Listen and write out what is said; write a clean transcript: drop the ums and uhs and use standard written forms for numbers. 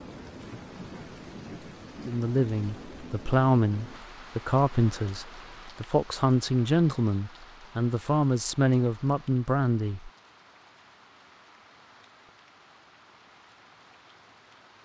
In the living, the ploughmen, the carpenters, the fox-hunting gentlemen, and the farmers smelling of mutton brandy.